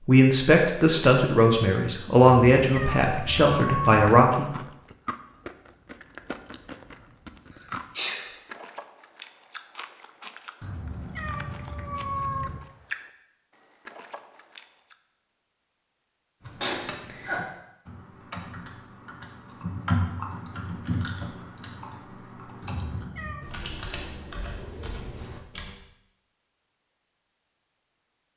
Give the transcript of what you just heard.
We inspect the stunted rosemaries along the edge of a path sheltered by a rocky...